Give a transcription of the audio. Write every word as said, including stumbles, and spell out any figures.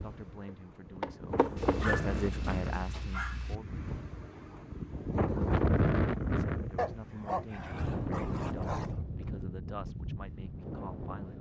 Doctor blamed him for doing so, just as if I had asked him to hold me. He said there was nothing more dangerous than wearing my dog because of the dust which might make me cough violently.